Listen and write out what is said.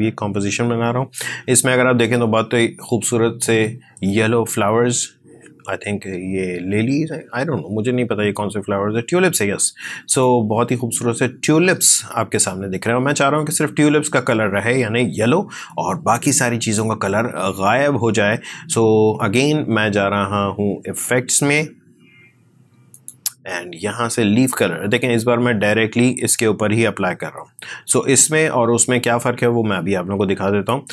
ये कॉम्पोजिशन बना रहा हूँ। इसमें अगर आप देखें तो बहुत ही खूबसूरत से येलो फ्लावर्स, आई थिंक ये लिलीज, आई डोंट नो, मुझे नहीं पता ये कौन से फ्लावर्स है, ट्यूलिप्स है, यस। सो बहुत ही खूबसूरत से ट्यूलिप्स आपके सामने दिख रहे हैं और मैं चाह रहा हूँ कि सिर्फ ट्यूलिप्स का कलर रहे यानी येलो और बाकी सारी चीज़ों का कलर गायब हो जाए। सो अगेन मैं जा रहा हूँ इफेक्ट्स में एंड यहाँ से लीफ कलर देखें, इस बार मैं डायरेक्टली इसके ऊपर ही अप्लाई कर रहा हूँ। सो इसमें और उसमें क्या फ़र्क है वो मैं अभी आप लोगों को दिखा देता हूँ।